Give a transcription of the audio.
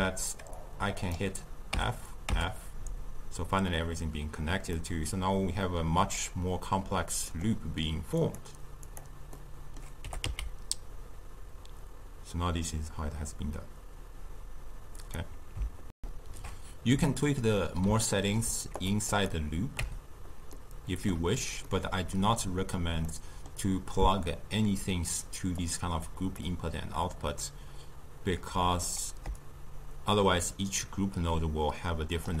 I can hit F. So finally everything being connected to. So now we have a much more complex loop being formed. So now this is how it has been done. Okay. You can tweak the more settings inside the loop if you wish, but I do not recommend to plug anything to this kind of group input and output, because otherwise each group node will have a different